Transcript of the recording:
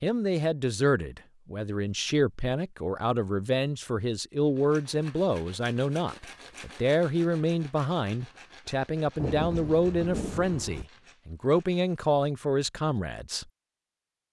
Him they had deserted, whether in sheer panic or out of revenge for his ill words and blows, I know not. But there he remained behind, tapping up and down the road in a frenzy, and groping and calling for his comrades.